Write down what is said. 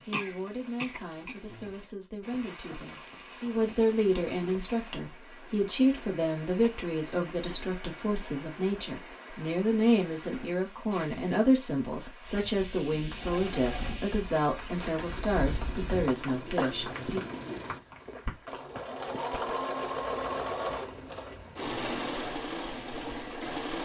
He rewarded mankind for the services they rendered to him. He was their leader and instructor. He achieved for them the victories over the destructive forces of nature. Near the name is an ear of corn and other symbols, such as the winged solar disk, a gazelle, and several stars, but there is no fish.